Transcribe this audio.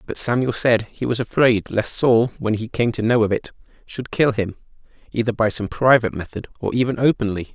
But Samuel said he was afraid lest Saul, when he came to know of it, should kill him, either by some private method or even openly.